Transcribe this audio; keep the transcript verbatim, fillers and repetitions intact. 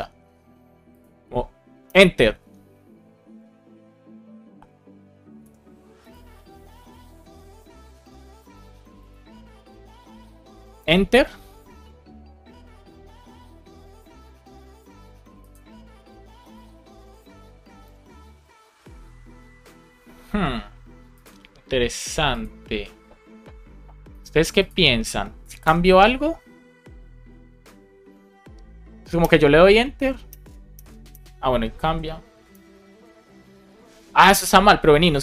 Oh, enter. Enter. Hmm. Interesante. ¿Ustedes qué piensan? ¿Cambio algo? Es como que yo le doy enter. Ah, bueno, y cambia. Ah, eso está mal, pero vení, no,